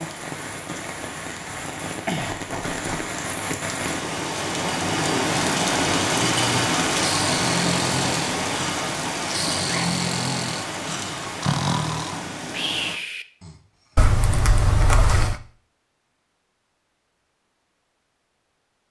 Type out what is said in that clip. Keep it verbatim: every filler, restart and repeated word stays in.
(no speech)